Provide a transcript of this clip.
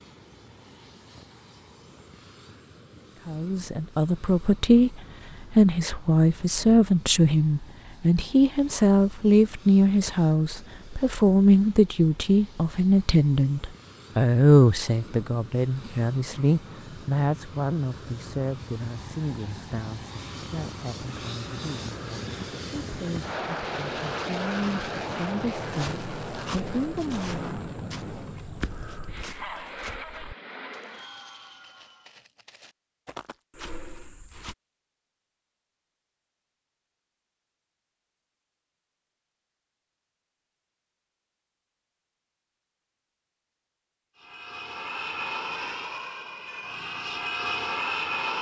cows and other property, and his wife a servant to him, and he himself lived near his house, performing the duty of an attendant. "Oh," said the goblin nervously, "that's one of the circular circumstances that happen continuously." He placed the paper down on the step, and in the morning